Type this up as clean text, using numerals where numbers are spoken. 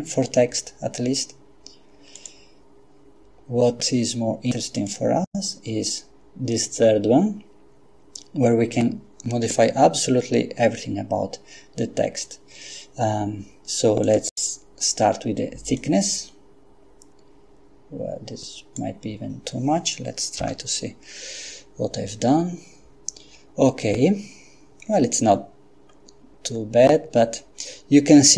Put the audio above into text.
for text at least. What is more interesting for us is this third one, where we can modify absolutely everything about the text. So let's start with the thickness. Well, this might be even too much. Let's try to see what I've done. Okay, well, it's not too bad, but you can see